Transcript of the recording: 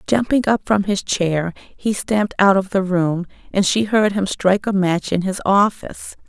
Jumping up from his chair, he stamped out of the room, and she heard him strike a match in his office.